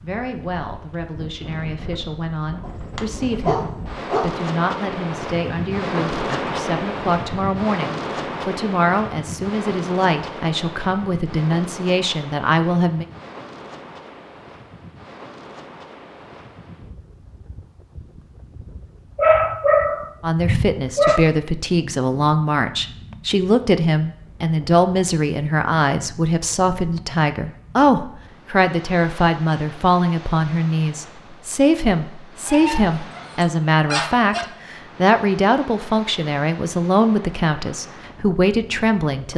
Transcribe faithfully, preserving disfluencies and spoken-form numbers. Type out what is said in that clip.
"Very well," the revolutionary official went on. "Receive him, but do not let him stay under your roof after seven o'clock tomorrow morning. For tomorrow, as soon as it is light, I shall come with a denunciation that I will have made." on their fitness to bear the fatigues of a long march. She looked at him, and the dull misery in her eyes would have softened a tiger. "Oh!" cried the terrified mother, falling upon her knees. "Save him! Save him!" As a matter of fact, that redoubtable functionary was alone with the Countess, who waited trembling till